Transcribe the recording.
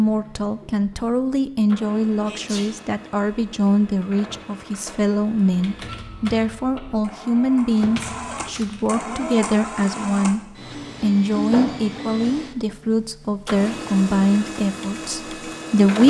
mortal can thoroughly enjoy luxuries that are beyond the reach of his fellow men. Therefore, all human beings should work together as one, enjoying equally the fruits of their combined efforts. The